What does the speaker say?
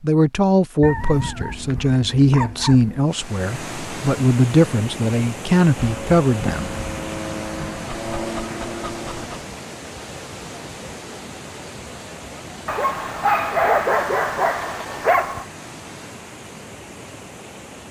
They were tall four-posters, such as he had seen elsewhere, but with the difference that a canopy covered them.